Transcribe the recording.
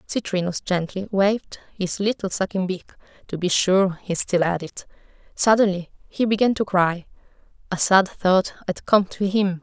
Citrinus gently waved his little sucking beak to be sure he still had it. Suddenly he began to cry. A sad thought had come to him.